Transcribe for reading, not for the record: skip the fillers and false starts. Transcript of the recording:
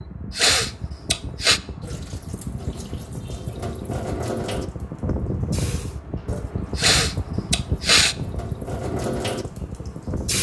(no speech)